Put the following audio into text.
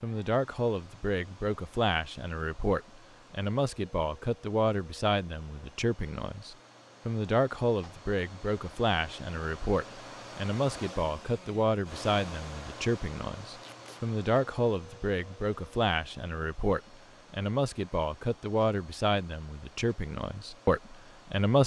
From the dark hull of the brig broke a flash and a report, and a musket ball cut the water beside them with a chirping noise. From the dark hull of the brig broke a flash and a report, and a musket ball cut the water beside them with a chirping noise. From the dark hull of the brig broke a flash and a report, and a musket ball cut the water beside them with a chirping noise. And a